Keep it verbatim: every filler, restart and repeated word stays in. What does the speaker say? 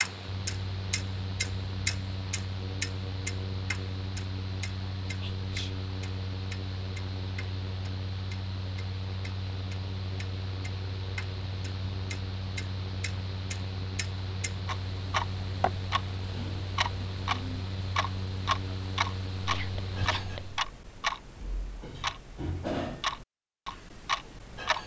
H.